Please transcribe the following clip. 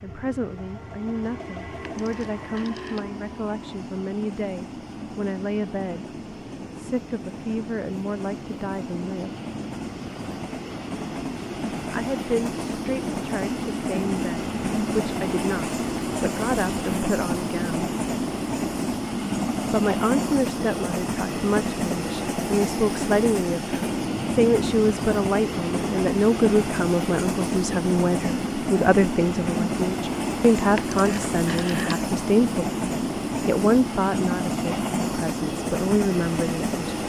And presently I knew nothing, nor did I come to my recollection for many a day, when I lay abed, sick of the fever and more like to die than live. I had been straitly charged to stay in bed, which I did not, but got up and put on a gown. But my aunt and her stepmother talked much English, and they spoke slightingly of her, saying that she was but a light woman, and that no good would come of my Uncle Hugh's having wed her, with other things of a like nature. He seemed half condescending and half disdainful, yet one thought not of it in her presence, but only remembered it